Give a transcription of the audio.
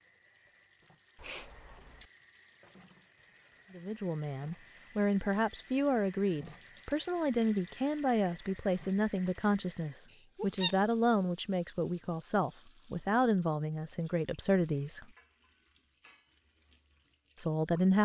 Individual man, wherein perhaps few are agreed, personal identity can by us be placed in nothing but consciousness, which is that alone which makes what we call self, without involving us in great absurdities. Soul that inhabits